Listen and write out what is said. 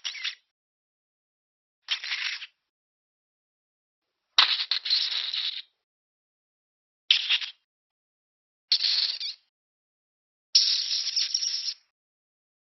(no speech)